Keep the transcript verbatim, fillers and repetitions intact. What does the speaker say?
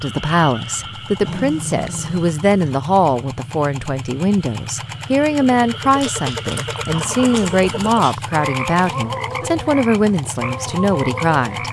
to the palace that the princess, who was then in the hall with the four and twenty windows, hearing a man cry something and seeing a great mob crowding about him, sent one of her women slaves to know what he cried.